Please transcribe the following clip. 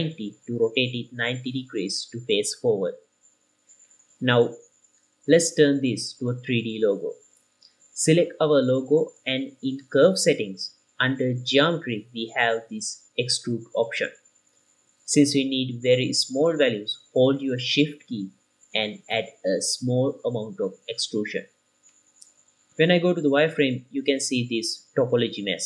90 to rotate it 90 degrees to face forward. Now let's turn this to a 3D logo. Select our logo and in curve settings under geometry we have this extrude option. Since we need very small values, hold your shift key and add a small amount of extrusion. When I go to the wireframe, you can see this topology mesh.